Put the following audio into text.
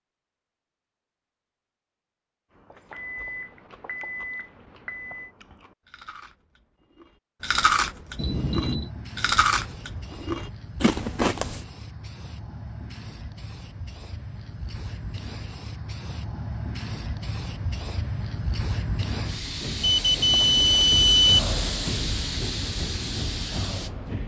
(no speech)